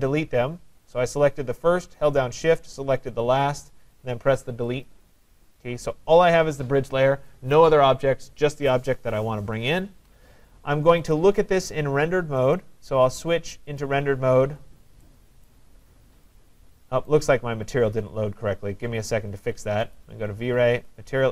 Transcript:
delete them. So I selected the first, held down Shift, selected the last, and then pressed the delete. Okay, so all I have is the bridge layer, no other objects, just the object that I want to bring in. I'm going to look at this in rendered mode, so I'll switch into rendered mode. Oh, looks like my material didn't load correctly. Give me a second to fix that. I go to V-Ray, Material